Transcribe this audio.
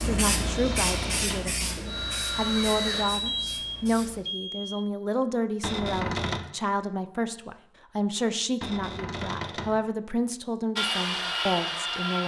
This is not the true bride, conceded her father. Have you no other daughters? No, said he, there is only a little dirty Cinderella, the child of my first wife. I am sure she cannot be the bride. However, the prince told him to send beds in the